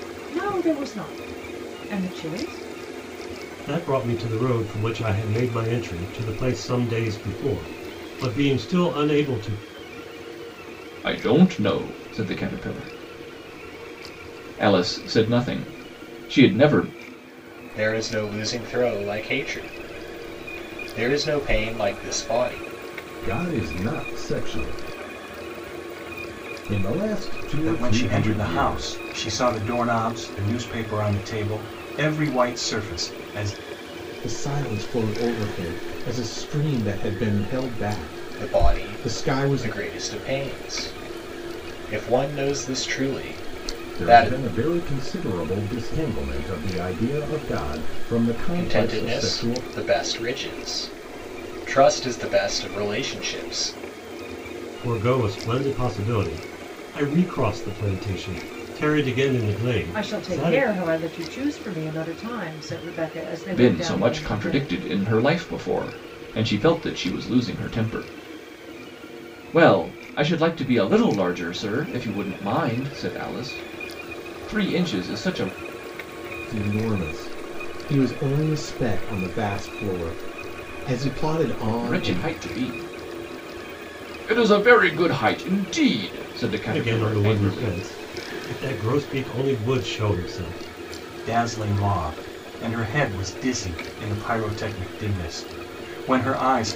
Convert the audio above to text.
No, there was not. And the cherries? That brought me to the road from which I had made my entry to the place some days before, but being still unable to... I don't know, said the caterpillar. Alice said nothing. She had never... There is no losing throw like hatred. There is no pain like this body. God is not sexual. In the last 2 But when she entered the house, she saw the doorknobs, the newspaper on the table, every white surface, as the silence flowed over her, as a stream that had been held back. The body, the sky was the greatest of pains. If one knows this truly, there has been a very considerable disentanglement of the idea of God from the complex of sexual... the best riches. Trust is the best of relationships. Forego a splendid possibility. I recrossed the plantation, tarried again in the glade. I shall take care how I let you choose for me another time, said Rebecca as they went down. Been so much contradicted in her life before, and she felt that she was losing her temper. Well, I should like to be a little larger, sir, if you wouldn't mind, said Alice. 3 inches is such a... enormous. He was only a speck on the vast floor. As he plodded on... Wretched height to be. It is a very good height indeed, said the caterpillar again on the wooden fence. If that grosbeak only would show himself. Dazzling law, and her head was dizzy in the pyrotechnic dimness. When her eyes